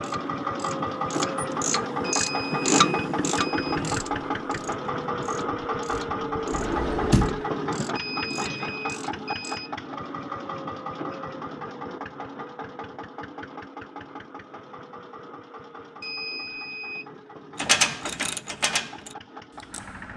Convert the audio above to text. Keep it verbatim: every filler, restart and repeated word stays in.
(no speech)